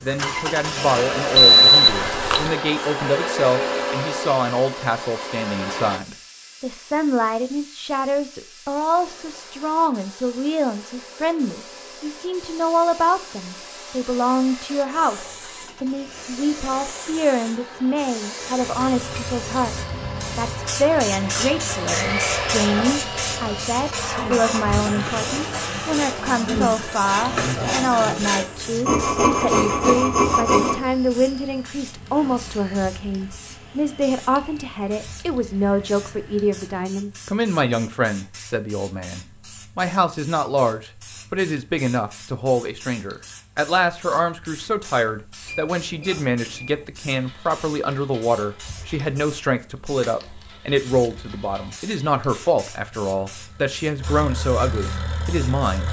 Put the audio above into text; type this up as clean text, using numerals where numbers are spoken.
Then he took out his bottle and oiled the hinges. Then the gate opened of itself, and he saw an old castle standing inside. The sunlight and its shadows are all so strong and so real and so friendly. You seem to know all about them. They belong to your house, and they sweep all fear and dismay out of honest people's hearts." "That's very ungrateful of you, strange," I said, full of my own importance. "When I've come so far, and all at my truth, to set you free." By this time the wind had increased almost to a hurricane, and as they had often to head it, it was no joke for either of the Diamonds. "Come in, my young friend," said the old man. "My house is not large, but it is big enough to hold a stranger." At last her arms grew so tired that when she did manage to get the can properly under the water, she had no strength to pull it up, and it rolled to the bottom. It is not her fault, after all, that she has grown so ugly. It is mine.